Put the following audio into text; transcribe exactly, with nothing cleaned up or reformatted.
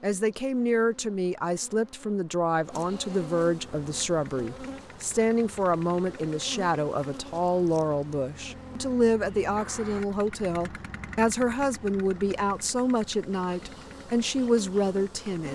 As they came nearer to me, I slipped from the drive onto the verge of the shrubbery, standing for a moment in the shadow of a tall laurel bush. To live at the Occidental Hotel, as her husband would be out so much at night, and she was rather timid.